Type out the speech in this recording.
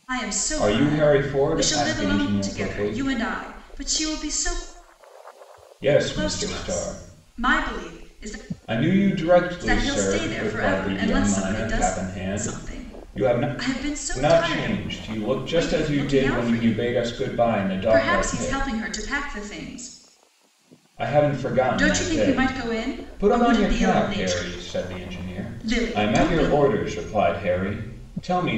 I am so Are you Harry Ford? We shall live alone together, you and I, but she will be so Yes, Mr. Starr. My belief is that I knew you directly, that he'll stay there forever unless somebody does something. You have not, I have been so changed. You look just as you did when you bade us goodbye in the dark. Perhaps he's helping her to pack the things. I haven't forgotten. Don't you think we might go in? Put on your cap, Harry, said the engineer. Lily, I met your orders, replied Harry. Tell me